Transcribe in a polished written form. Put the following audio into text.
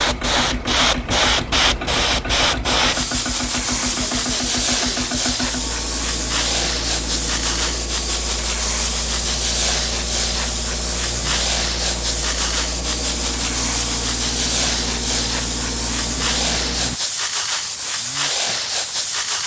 (no speech)